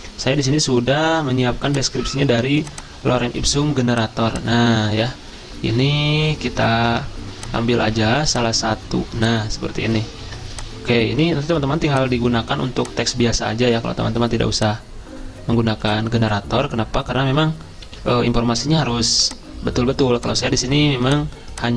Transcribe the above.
Saya di sini sudah menyiapkan deskripsinya dari Lorem Ipsum generator. Nah ya, ini kita ambil aja salah satu. Nah seperti ini. Oke, ini nanti teman-teman tinggal digunakan untuk teks biasa aja ya, kalau teman-teman tidak usah menggunakan generator. Kenapa? Karena memang informasinya harus betul-betul. Kalau saya di sini memang